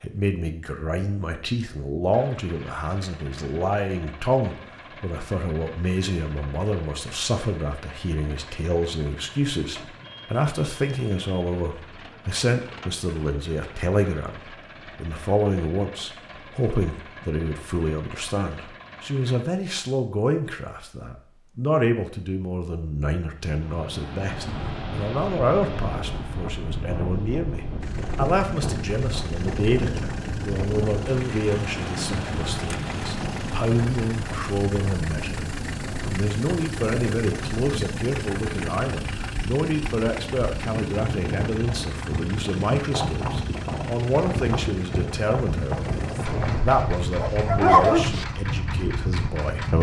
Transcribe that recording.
It made me grind my teeth and long to get my hands on his lying tongue when I thought of what Maisie and my mother must have suffered after hearing his tales and excuses. And after thinking this all over, I sent Mr. Lindsay a telegram in the following words, hoping that he would fully understand. She was a very slow-going craft, that, not able to do more than 9 or 10 knots at best, and another hour passed before she was anywhere near me. I left Mr. Jemison on the day return, going over every inch of the circular staircase, pounding, probing and measuring. And there's no need for any very close or careful looking either, no need for expert calligraphic evidence or for the use of microscopes. On one thing she was determined, however, that was that Omni should educate his boy.